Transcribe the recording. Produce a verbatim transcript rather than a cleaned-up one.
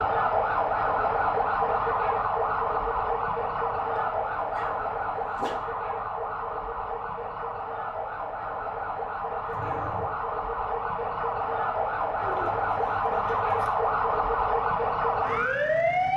(no speech)